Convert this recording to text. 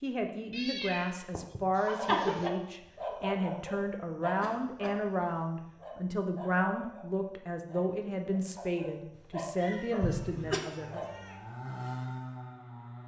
He had eaten the grass as far as he could reach, and had turned around and around until the ground looked as though it had been spaded to send the enlisted men of their herd.